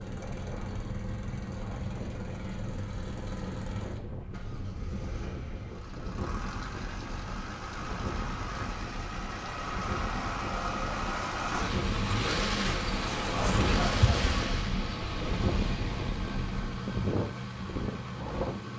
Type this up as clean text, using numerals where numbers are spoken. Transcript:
(no speech)